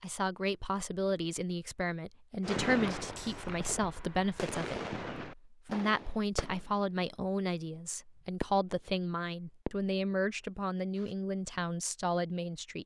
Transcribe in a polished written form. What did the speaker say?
I saw great possibilities in the experiment and determined to keep for myself the benefits of it. From that point, I followed my own ideas and called the thing mine when they emerged upon the New England town's stolid Main Street.